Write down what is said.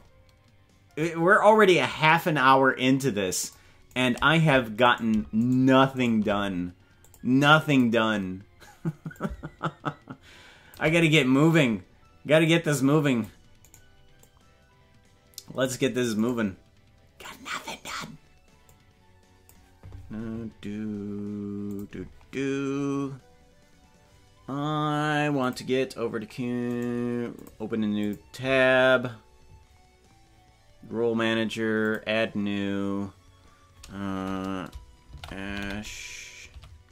We're already a half an hour into this, and I have gotten nothing done. Nothing done. I gotta get moving. Gotta get this moving. Let's get this moving. Got nothing done. I want to get over to Q. Open a new tab. Role manager. Add new. Ash.